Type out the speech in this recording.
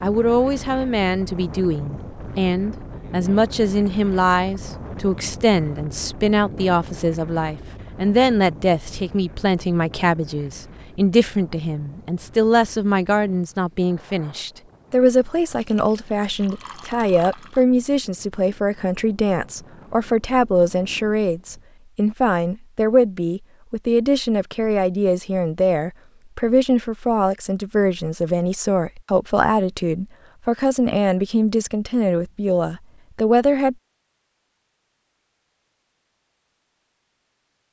I would always have a man to be doing, and, as much as in him lies, to extend and spin out the offices of life, and then let death take me planting my cabbages, indifferent to him, and still less of my gardens not being finished. There was a place like an old-fashioned tie-up for musicians to play for a country dance, or for tableaux and charades. In fine, there would be, with the addition of carry ideas here and there, provision for frolics and diversions of any sort. Hopeful attitude, for Cousin Anne became discontented with Beulah. The weather had